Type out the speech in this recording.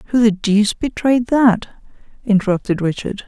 "Who the deuce betrayed that?" interrupted Richard.